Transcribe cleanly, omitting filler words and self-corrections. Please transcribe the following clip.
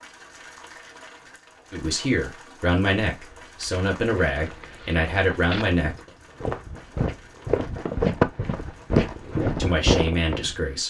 It was here, round my neck, sewn up in a rag, and I'd had it round my neck to my shame and disgrace.